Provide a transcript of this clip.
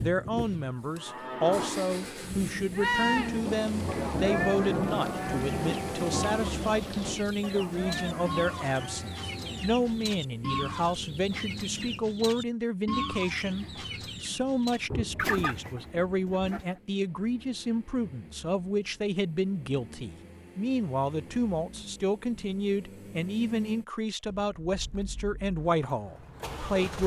their own members, also, who should return to them, they voted not to admit till satisfied concerning the reason of their absence. No man in either house ventured to speak a word in their vindication. So much displeased was everyone at the egregious imprudence of which they had been guilty. Meanwhile the tumults still continued, and even increased about Westminster and Whitehall. Plate